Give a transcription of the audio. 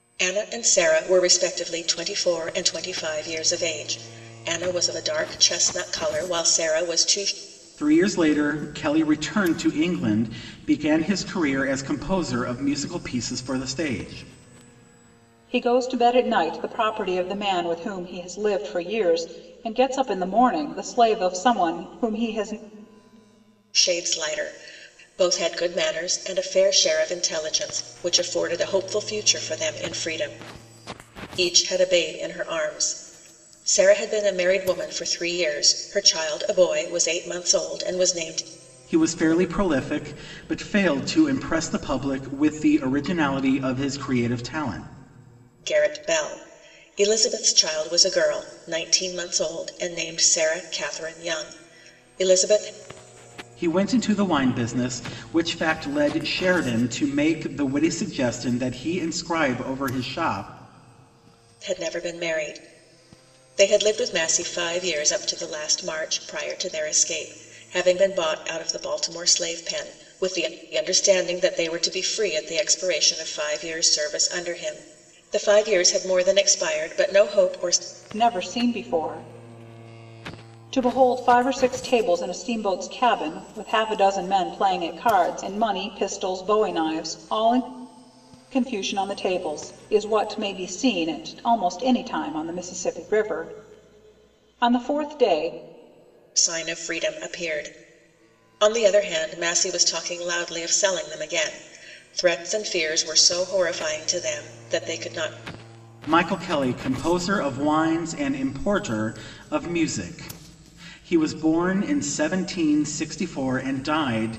Anna and Sarah were respectively 24 and 25 years of age. Anna was of a dark chestnut color, while Sarah was 3 years later, Kelly returned to England, began his career as composer of musical pieces for the stage. He goes to bed at night the property of the man with whom he has lived for years, and gets up in the morning the slave of someone whom he has shades lighter. Both had good manners and a fair share of intelligence, which afforded a hopeful future for them in freedom. Each had a babe in her arms. Sarah had been a married woman for 3 years. Her child, a boy, was 8 months old and was named. He was fairly prolific, but failed to impress the public with the originality of his creative talent. Garrett Bell. Elizabeth's child was a girl, 19 months old, and named Sarah Catherine Young. Elizabeth. He went into the wine business, which fact led Sheridan to make the witty suggestion that he inscribe over his shop, had never been married. They had lived with Massey 5 years up to the last March prior to their escape, having been bought out of the Baltimore slave pen, with the understanding that they were to be free at the expiration of 5 years' service under him. The 5 years had more than expired, but no hope or never seen before. To behold 5 or 6 tables in a steamboat's cabin, with half a dozen men playing at cards, and money, pistols, bowie knives, all in confusion on the tables, is what may be seen at almost any time on the Mississippi River. On the 4th day, sign of freedom appeared. On the other hand, Massey was talking loudly of selling them again. Threats and fears were so horrifying to them that they could not. Michael Kelly, composer of wines and importer of music. He was born in 1764 and died